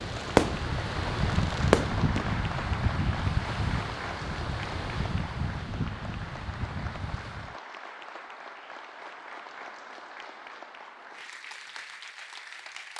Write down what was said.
(no speech)